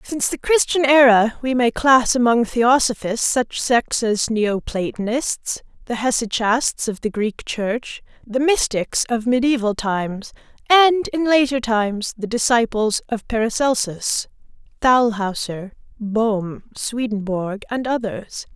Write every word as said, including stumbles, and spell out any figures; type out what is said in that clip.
Since the Christian era, we may class among Theosophists such sects as Neoplatonists, the Hesychasts of the Greek Church, the mystics of medieval times, and, in later times, the disciples of Paracelsus, Thalhauser, Bohm, Swedenborg, and others.